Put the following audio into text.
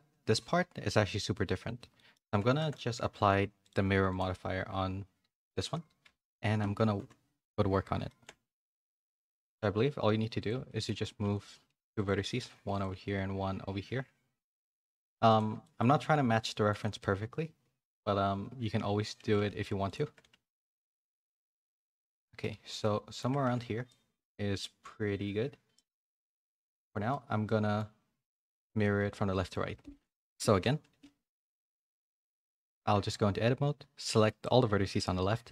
this part is actually super different. I'm gonna just apply the mirror modifier on this one, and I'm gonna go to work on it. I believe all you need to do is to just move 2 vertices, one over here and one over here. I'm not trying to match the reference perfectly, but you can always do it if you want to. Okay, so somewhere around here is pretty good. For now, I'm gonna mirror it from the left to right. So again, I'll just go into edit mode, select all the vertices on the left,